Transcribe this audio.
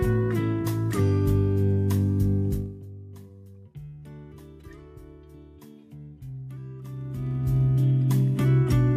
(no speech)